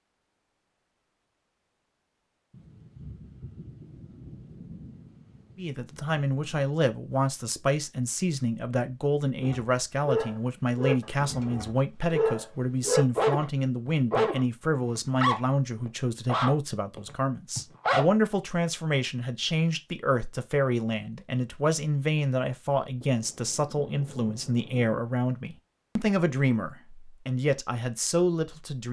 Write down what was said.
Be that the time in which I live wants the spice and seasoning of that golden age of rascality in which my Lady Castlemaine's white petticoats were to be seen flaunting in the wind by any frivolous-minded lounger who chose to take notes about those garments. A wonderful transformation had changed the earth to fairyland, and it was in vain that I fought against the subtle influence in the air around me. Something of a dreamer, and yet I had so little to dream.